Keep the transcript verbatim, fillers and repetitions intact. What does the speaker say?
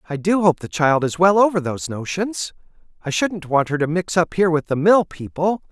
I do hope the child is well over those notions. I shouldn't want her to mix up here with the mill people.